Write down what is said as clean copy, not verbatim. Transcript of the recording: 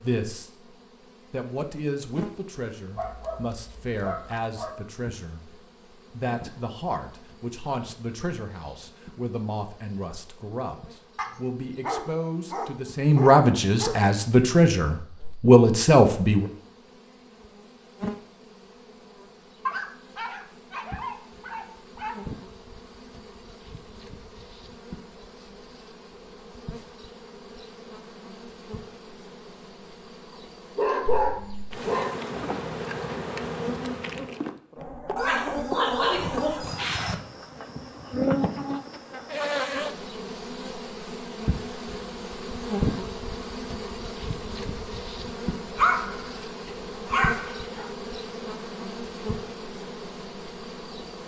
this, that what is with the treasure must fare as the treasure, that the heart which haunts the treasure house where the moth and rust corrupt will be exposed to the same ravages as the treasure, will itself be.